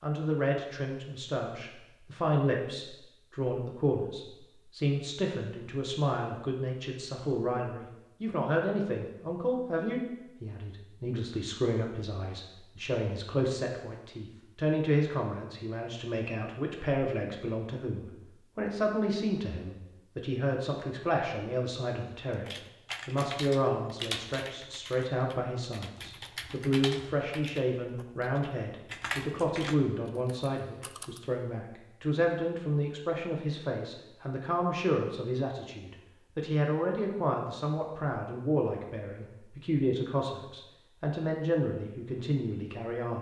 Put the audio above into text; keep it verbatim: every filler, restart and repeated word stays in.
Under the red-trimmed moustache, the fine lips, drawn at the corners, seemed stiffened into a smile of good-natured subtle raillery. "You've not heard anything, uncle, have you?" he added, needlessly screwing up his eyes and showing his close-set white teeth. Turning to his comrades, he managed to make out which pair of legs belonged to whom, when it suddenly seemed to him that he heard something splash on the other side of the terrace. The muscular arms lay stretched straight out by his sides, the blue, freshly shaven, round head, with the clotted wound on one side of it, was thrown back. It was evident from the expression of his face and the calm assurance of his attitude that he had already acquired the somewhat proud and warlike bearing peculiar to Cossacks, and to men generally who continually carry arms.